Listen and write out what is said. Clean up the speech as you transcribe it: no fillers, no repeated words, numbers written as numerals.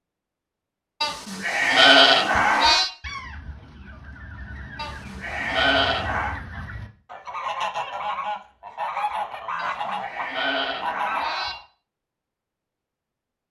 (no speech)